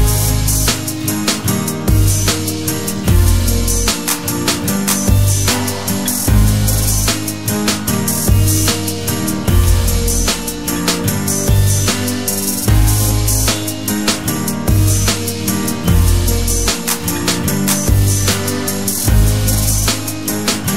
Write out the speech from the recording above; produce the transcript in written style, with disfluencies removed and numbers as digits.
(no speech)